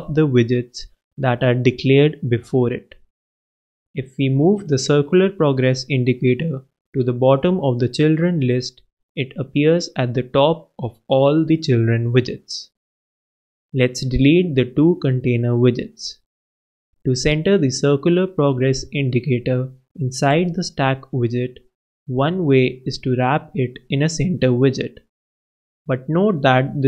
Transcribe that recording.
the widgets that are declared before it. If we move the circular progress indicator to the bottom of the children list, it appears at the top of all the children widgets. Let's delete the 2 container widgets. To center the circular progress indicator inside the stack widget, one way is to wrap it in a center widget. But note that